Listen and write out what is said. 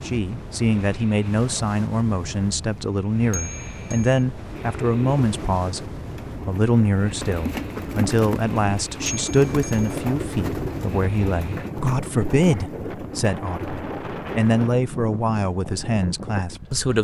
She, seeing that he made no sign or motion, stepped a little nearer, and then, after a moment's pause, a little nearer still, until at last she stood within a few feet of where he lay. "God forbid," said Otto, and then lay for a while with his hands clasped.